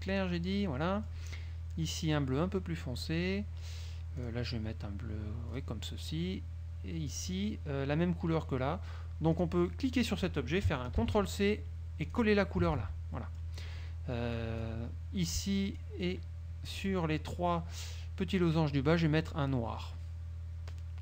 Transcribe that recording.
clair, j'ai dit, voilà. Ici, un bleu un peu plus foncé. Là, je vais mettre un bleu comme ceci. Et ici, la même couleur que là. Donc, on peut cliquer sur cet objet, faire un CTRL-C et coller la couleur là. Voilà. Ici et sur les 3 petits losanges du bas, je vais mettre un noir.